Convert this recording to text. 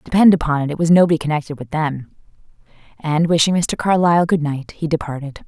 Depend upon it, it was nobody connected with them. And wishing Mr. Carlyle good night, he departed.